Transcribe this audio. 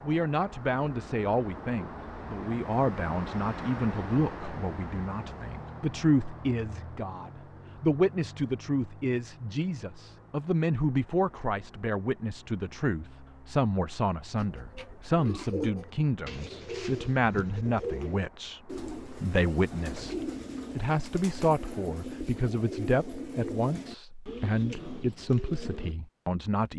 We are not bound to say all we think, but we are bound not even to look what we do not think. The truth is God. The witness to the truth is Jesus. Of the men who before Christ bear witness to the truth, some were sawn asunder, some subdued kingdoms, it mattered nothing which. They witnessed. It has to be sought for because of its depth at once and its simplicity. And not